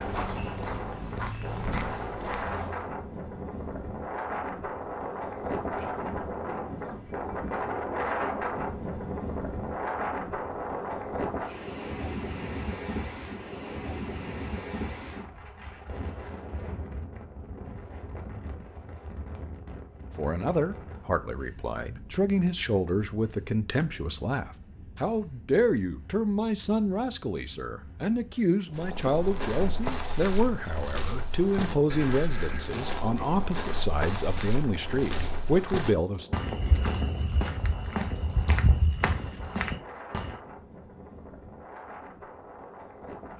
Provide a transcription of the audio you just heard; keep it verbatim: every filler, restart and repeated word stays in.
For another, Hartley replied, shrugging his shoulders with a contemptuous laugh. How dare you term my son rascally, sir, and accuse my child of jealousy? There were, however, two imposing residences on opposite sides of the only street, which were built of stone.